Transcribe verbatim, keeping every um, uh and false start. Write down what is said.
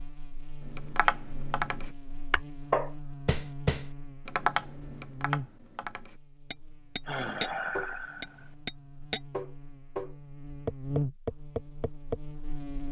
(no speech)